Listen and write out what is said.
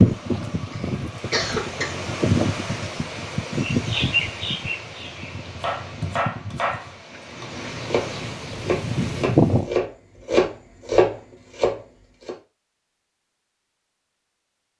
(no speech)